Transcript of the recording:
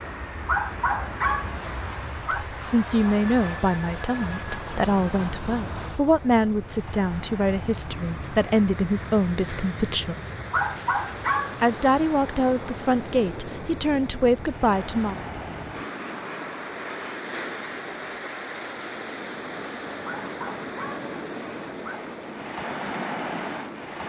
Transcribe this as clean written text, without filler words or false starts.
since you may know by my telling it that all went well. For what man would sit down to write a history that ended in his own discomfiture? As Daddy walked out of the front gate, he turned to wave goodbye to Mom.